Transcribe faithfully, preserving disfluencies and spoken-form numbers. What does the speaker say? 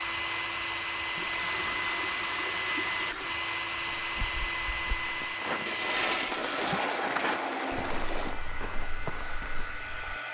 (no speech)